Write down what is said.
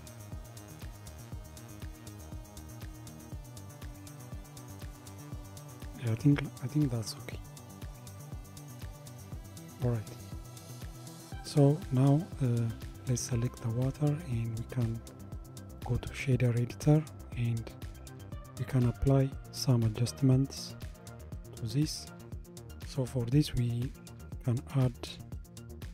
Yeah, I think that's okay. Alright. So now let's select the water and we can go to shader editor and we can apply some adjustments to this. So for this we can add